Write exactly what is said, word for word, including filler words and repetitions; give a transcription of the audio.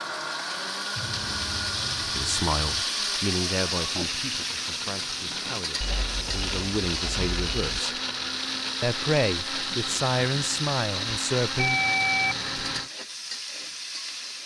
He smiled, meaning thereby upon people who frantic with cowardice and was unwilling to say the reverse. Their prey, with siren smile and serpent